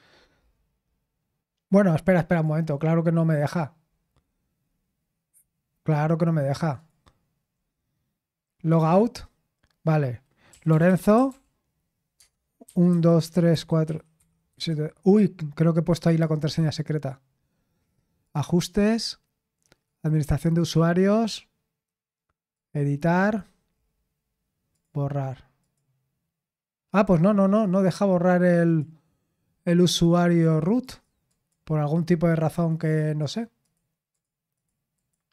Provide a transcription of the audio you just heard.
Bueno, espera un momento. Claro que no me deja. Claro que no me deja. Logout. Vale. Lorenzo. 1, 2, 3, 4, 7. Uy, creo que he puesto ahí la contraseña secreta. Ajustes. Administración de usuarios. Editar. Borrar. Ah, pues no deja borrar el usuario root. Por algún tipo de razón que no sé.